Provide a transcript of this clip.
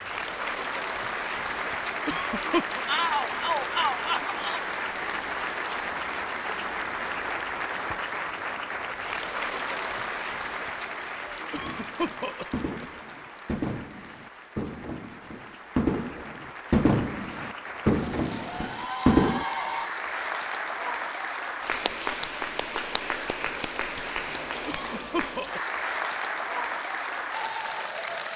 (no speech)